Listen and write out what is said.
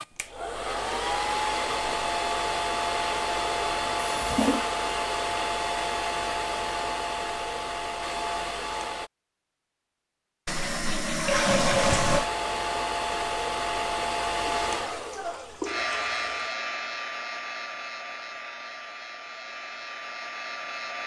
(no speech)